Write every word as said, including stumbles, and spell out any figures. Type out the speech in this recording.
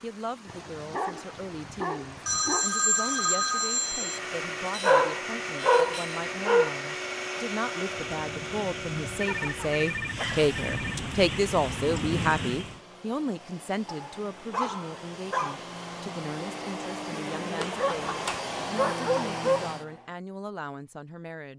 He had loved the girl since her early teens, and it was only yesterday's post that had brought him the appointment that one might marry him. He did not lift the bag of gold from his safe and say, "Take her. Take this also, be happy." He only consented to a provisional engagement, took an earnest interest in the young man's affairs, and wanted to make his daughter an annual allowance on her marriage.